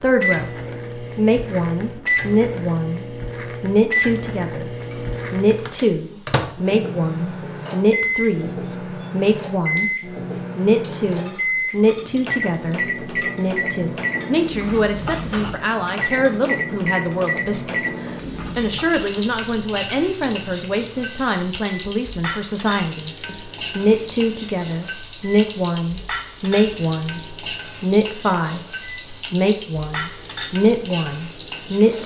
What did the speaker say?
Third row. Make 1, knit 1, knit 2 together, knit 2, make 1, knit 3, make 1, knit 2 together, knit 2. Nature, who had accepted me for ally, cared little who had the world's biscuits, and assuredly was not going to let any friend of hers waste his time in playing policeman for society. Knit 2 together, knit 1, make 1, knit 5, make 1, knit 1, knit